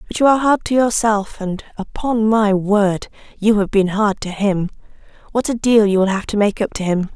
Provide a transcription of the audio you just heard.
But you are hard to yourself, and upon my word, you have been hard to him. What a deal you will have to make up to him.